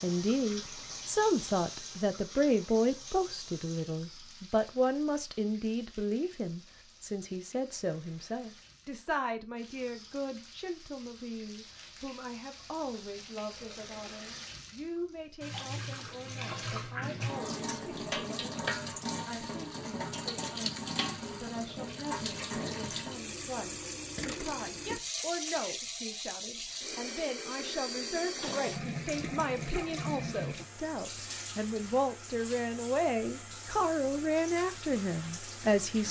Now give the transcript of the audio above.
Indeed, some thought that the brave boy boasted a little, but one must indeed believe him, since he said so himself. Decide, my dear, good, gentle Marie, whom I have always loved as a daughter. You may take offense or not, but I always think you. I think you but I shall have you twice. Reply, yes or no, he shouted, and then I shall reserve the right to state my opinion also. And when Walter ran away, Carl ran after him, as he